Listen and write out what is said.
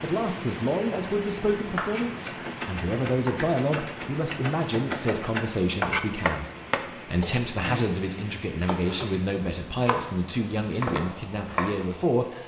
It lasts as long as would the spoken performance, and wherever there is a dialogue, we must imagine said conversation if we can, and tempt the hazards of its intricate navigation with no better pilots than the 2 young Indians kidnapped the year before,